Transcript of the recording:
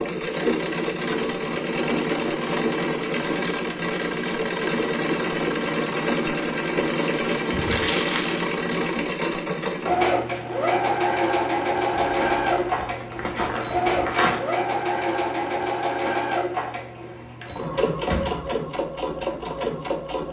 (no speech)